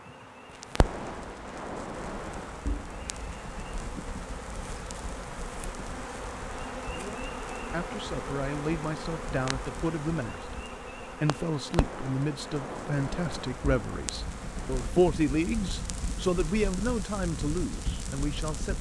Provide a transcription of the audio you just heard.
After supper, I laid myself down at the foot of the mast and fell asleep in the midst of fantastic reveries. For 40 leagues, so that we have no time to lose, and we shall set